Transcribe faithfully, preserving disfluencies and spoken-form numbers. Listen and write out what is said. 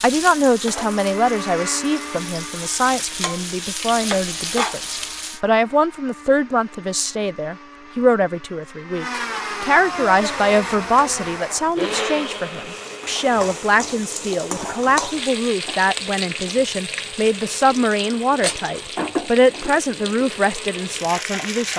I do not know just how many letters I received from him from the science community before I noted the difference, but I have one from the third month of his stay there. He wrote every two or three weeks, characterized by a verbosity that sounded strange for him. Shell of blackened steel with a collapsible roof that, when in position, made the submarine watertight, but at present the roof rested in slots on either side.